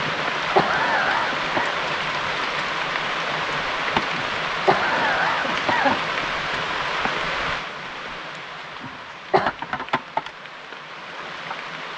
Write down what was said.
(no speech)